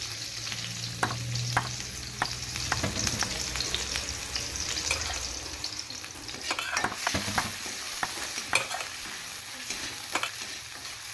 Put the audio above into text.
(no speech)